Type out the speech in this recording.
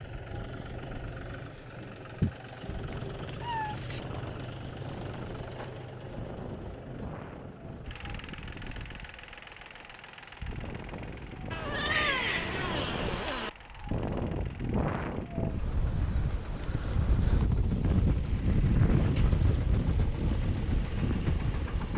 (no speech)